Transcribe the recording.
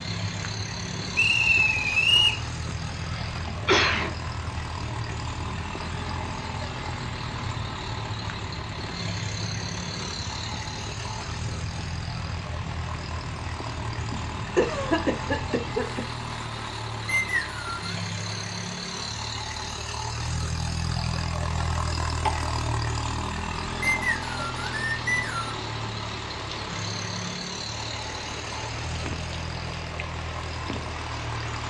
(no speech)